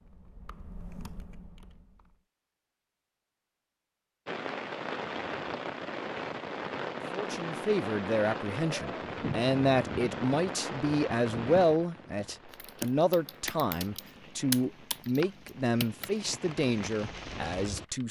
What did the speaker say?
Fortune favored their apprehension, and that it might be as well at another time to make them face the danger as to